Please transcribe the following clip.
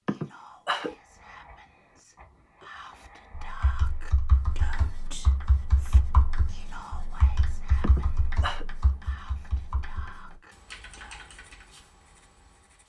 (no speech)